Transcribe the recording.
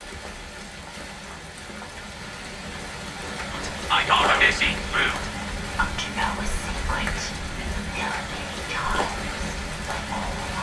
I got a missing room. To know a secret, there are many times.